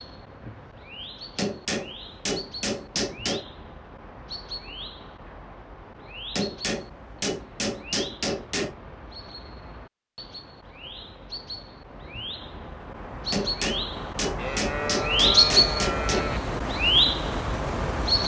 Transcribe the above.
(no speech)